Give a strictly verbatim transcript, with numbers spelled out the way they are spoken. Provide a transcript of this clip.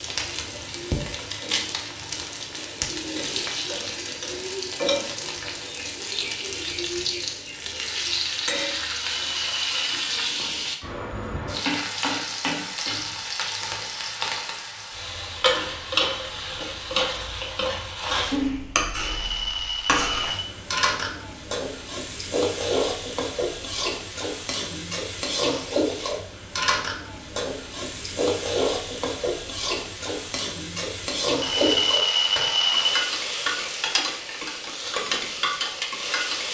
(no speech)